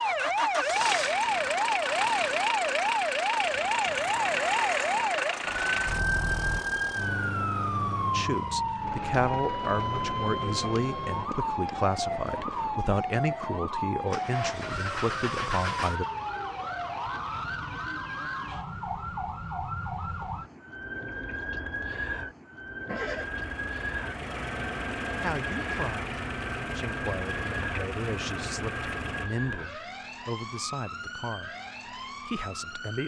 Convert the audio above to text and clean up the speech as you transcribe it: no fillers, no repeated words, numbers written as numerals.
Chutes. The cattle are much more easily and quickly classified, without any cruelty or injury inflicted upon either. How you climb? She inquired a minute later as she slipped nimbly over the side of the car. He hasn't any